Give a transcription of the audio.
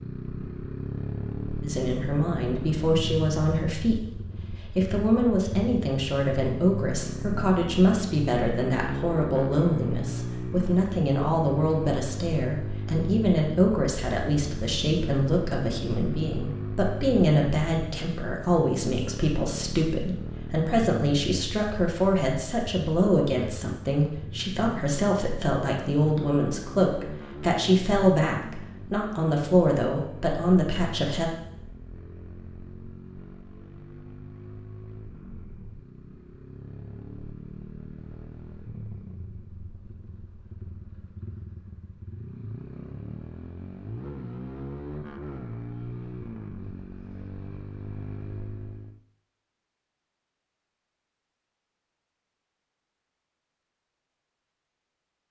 In her mind before she was on her feet. If the woman was anything short of an ogress, her cottage must be better than that horrible loneliness, with nothing in all the world but a stair, and even an ogress had at least the shape and look of a human being. But being in a bad temper always makes people stupid, and presently she struck her forehead such a blow against something, she thought herself it felt like the old woman's cloak, that she fell back, not on the floor though, but on the patch of heather.